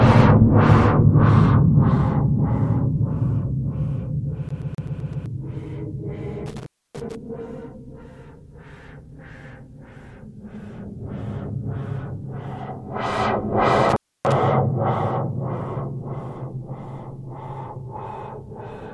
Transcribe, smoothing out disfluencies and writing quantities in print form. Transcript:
(no speech)